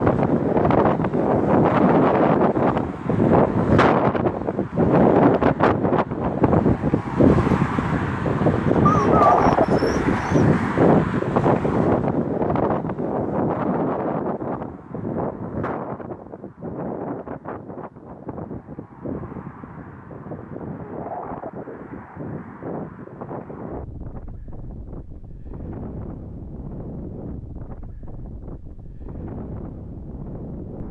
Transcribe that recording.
(no speech)